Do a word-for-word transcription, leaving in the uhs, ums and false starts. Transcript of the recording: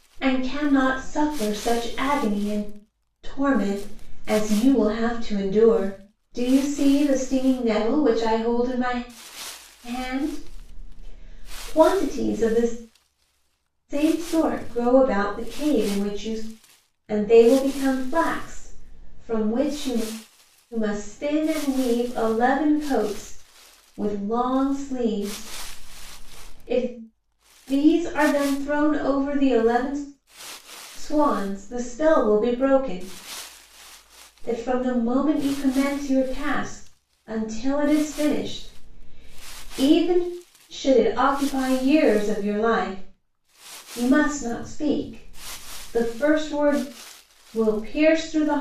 and cannot suffer such agony and torment as you will have to endure. Do you see the stinging nettle which I hold in my hand? Quantities of this same sort grow about the cave in which you, and they will become flax, from which you must spin and weave eleven coats with long sleeves. If these are then thrown over the eleven swans, the spell will be broken. That from the moment you commence your task until it is finished, even should it occupy years of your life, you must not speak. The first word will pierce through the